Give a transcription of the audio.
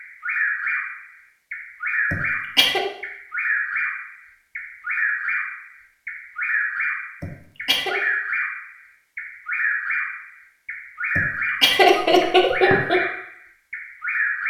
(no speech)